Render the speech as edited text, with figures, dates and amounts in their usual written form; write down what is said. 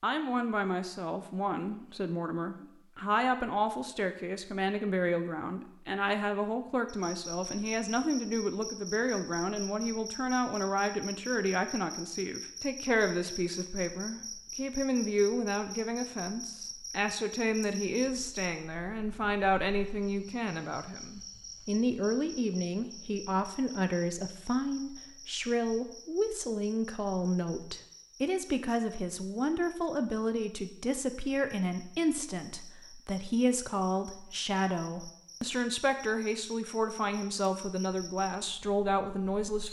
"I'm one by myself, one," said Mortimer, "high up an awful staircase commanding a burial ground, and I have a whole clerk to myself, and he has nothing to do but look at the burial ground, and what he will turn out when arrived at maturity I cannot conceive. Take care of this piece of paper. Keep him in view without giving offense. Ascertain that he is staying there, and find out anything you can about him." In the early evening, he often utters a fine, shrill, whistling call note. It is because of his wonderful ability to disappear in an instant that he is called Shadow. Mr. Inspector, hastily fortifying himself with another glass, strolled out with a noiseless